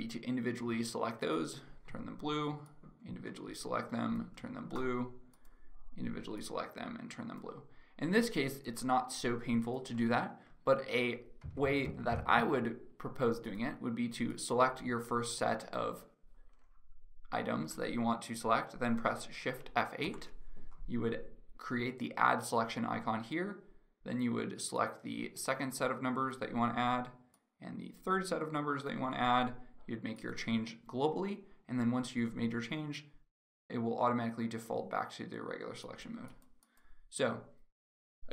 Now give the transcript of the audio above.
to individually select those, turn them blue, individually select them, turn them blue, individually select them, and turn them blue. In this case, it's not so painful to do that, but a way that I would propose doing it would be to select your first set of items that you want to select, then press Shift F8. You would create the add selection icon here, then you would select the second set of numbers that you want to add, and the third set of numbers that you want to add. You'd make your change globally, and then once you've made your change, it will automatically default back to the regular selection mode. So